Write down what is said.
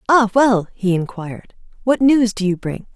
"Ah, well," he inquired, "what news do you bring?"